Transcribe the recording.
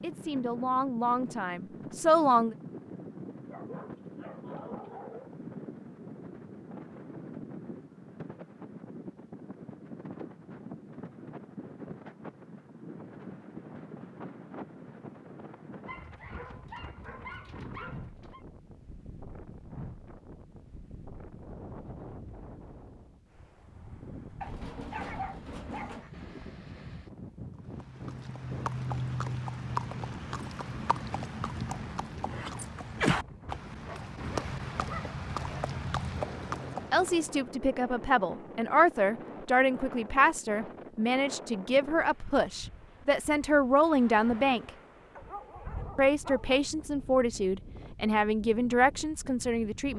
It seemed a long, long time. So long. Elsie stooped to pick up a pebble, and Arthur, darting quickly past her, managed to give her a push that sent her rolling down the bank. Praised her patience and fortitude, and having given directions concerning the treatment